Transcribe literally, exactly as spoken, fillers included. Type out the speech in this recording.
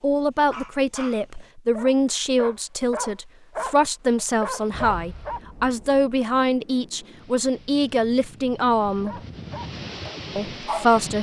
All about the crater lip, the ringed shields tilted, thrust themselves on high, as though behind each was an eager lifting arm. Faster